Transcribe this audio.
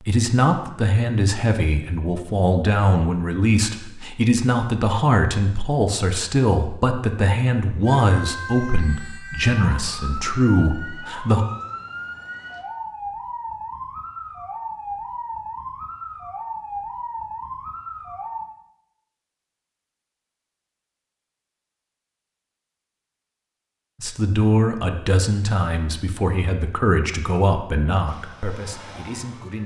It is not that the hand is heavy and will fall down when released. It is not that the heart and pulse are still, but that the hand was open, generous, and true. The door a dozen times before he had the courage to go up and knock. Purpose, it isn't good enough.